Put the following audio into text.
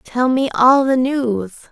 Tell me all the news.